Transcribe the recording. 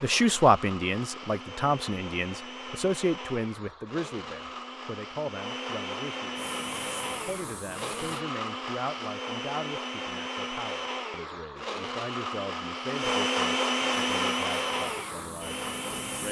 The Shuswap Indians, like the Thompson Indians, associate twins with the grizzly bear, so they call them young grizzly bears. According to them, twins remain throughout life endowed with supernatural power. As raised, you find yourselves in the same position as when you died about the sunrise.